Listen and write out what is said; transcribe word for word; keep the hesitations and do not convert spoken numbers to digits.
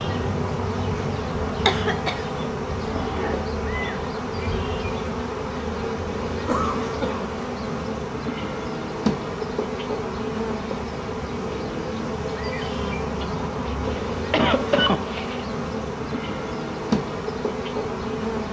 (no speech)